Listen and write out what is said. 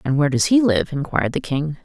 "And where does he live?" inquired the king.